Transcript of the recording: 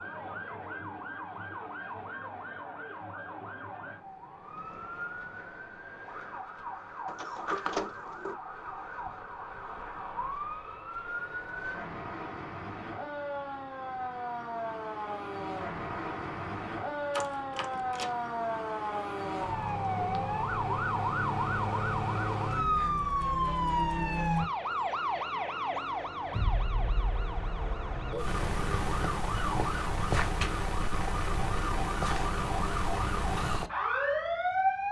(no speech)